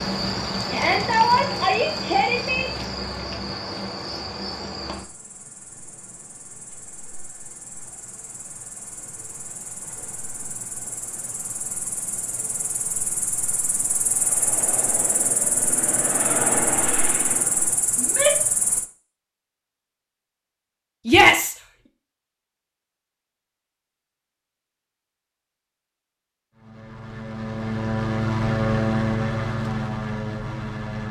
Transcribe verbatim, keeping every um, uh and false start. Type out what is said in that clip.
And that one? Are you kidding me? Yes!